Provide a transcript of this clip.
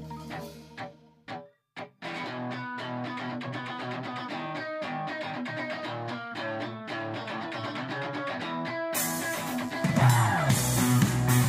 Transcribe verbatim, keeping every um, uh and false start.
(no speech)